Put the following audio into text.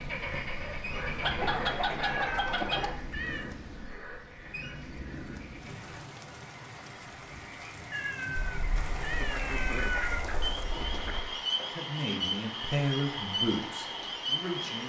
had made me a pair of boots, reaching